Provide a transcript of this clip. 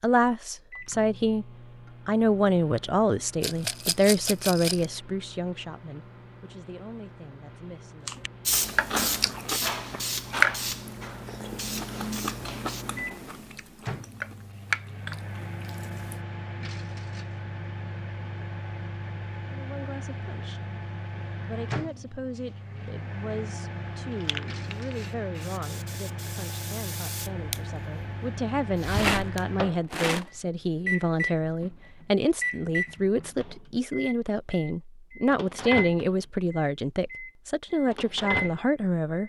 "Alas," sighed he, "I know one in which all is stately, but there sits already a spruce young shopman, which is the only thing that's amiss in the world." One glass of punch, but I cannot suppose it was too really very wrong to get punch and hot salmon for supper. Would to heaven I had got my head through, said he involuntarily, and instantly through it slipped easily and without pain, notwithstanding it was pretty large and thick. Such an electric shock in the heart, however,